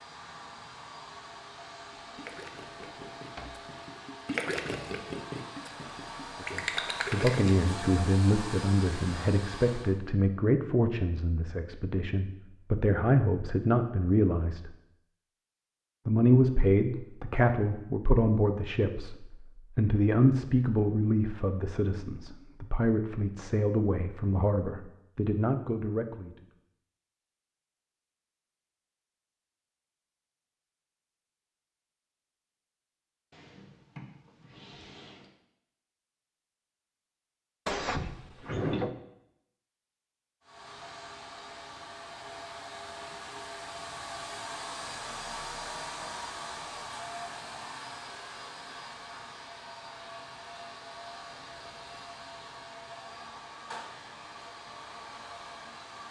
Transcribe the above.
The buccaneers who had enlisted Anderson had expected to make great fortunes in this expedition, but their high hopes had not been realized. The money was paid, the cattle were put on board the ships, and to the unspeakable relief of the citizens, the pirate fleet sailed away from the harbor. They did not go directly to